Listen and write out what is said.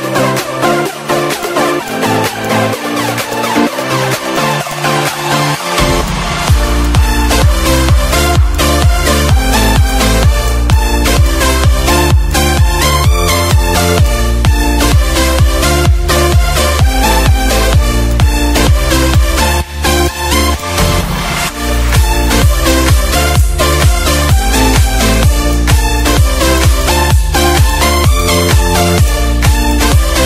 (no speech)